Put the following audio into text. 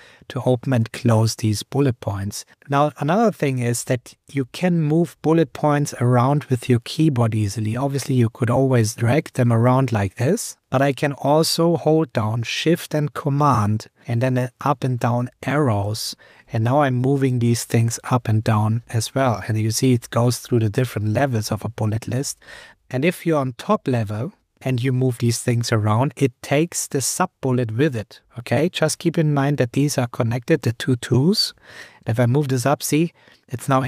to open and close these bullet points. Now, another thing is that you can move bullet points around with your keyboard easily. Obviously, you could always drag them around like this, but I can also hold down Shift and Command and then up and down arrows. And now I'm moving these things up and down as well. And you see it goes through the different levels of a bullet list. And if you're on top level and you move these things around, it takes the sub-bullet with it, okay? Just keep in mind that these are connected, the two twos. If I move this up, see, it's now